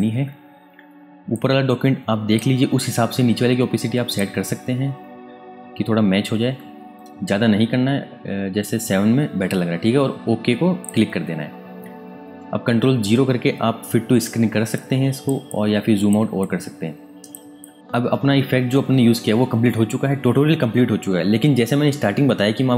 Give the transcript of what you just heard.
है। ऊपर वाला डॉक्यूमेंट आप देख लीजिए, उस हिसाब से नीचे वाले की ओपेसिटी आप सेट कर सकते हैं कि थोड़ा मैच हो जाए, ज़्यादा नहीं करना है, जैसे 7 में बेटर लग रहा है, ठीक है। और ओके को क्लिक कर देना है। अब कंट्रोल 0 करके आप फिट टू स्क्रीन कर सकते हैं इसको, और या फिर जूम आउट और कर सकते हैं। अब अपना इफेक्ट जो अपने यूज़ किया वो कंप्लीट हो चुका है, टोटली कंप्लीट हो चुका है। लेकिन जैसे मैंने स्टार्टिंग बताया कि मैं